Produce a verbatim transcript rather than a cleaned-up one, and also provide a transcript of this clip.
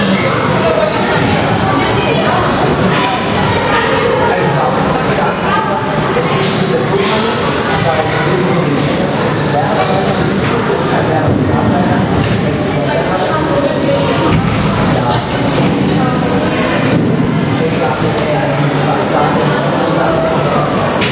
(no speech)